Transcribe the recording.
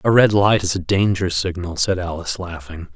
"A red light is a danger signal," said Alice, laughing.